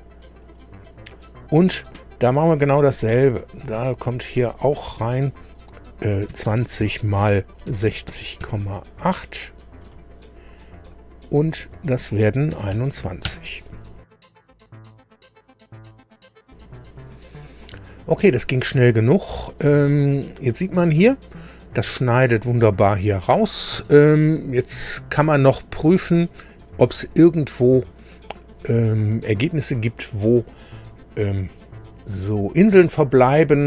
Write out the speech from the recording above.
Und da machen wir genau dasselbe. Da kommt hier auch rein 20 mal 60,8 und das werden 21. Okay, das ging schnell genug. Jetzt sieht man hier, das schneidet wunderbar hier raus. Jetzt kann man noch prüfen, ob es irgendwo Ergebnisse gibt, wo so Inseln verbleiben.